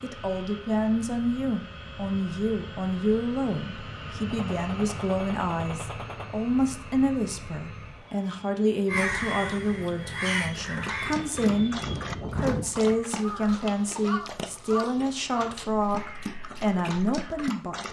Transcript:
It all depends on you, on you alone. He began with glowing eyes, almost in a whisper, and hardly able to utter the words for emotion. Comes in, curtsies you can fancy, still in a short frock, and an open butt.